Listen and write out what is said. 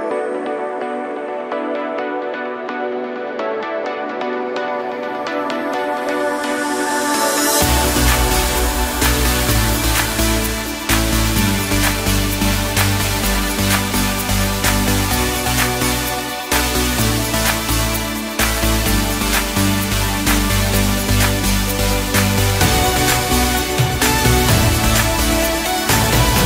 (no speech)